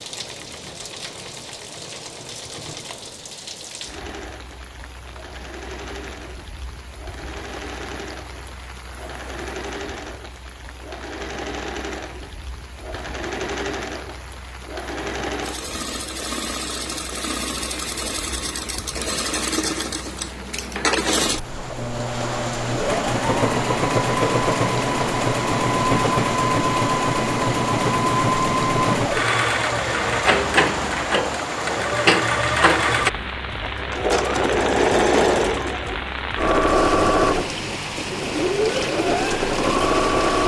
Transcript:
(no speech)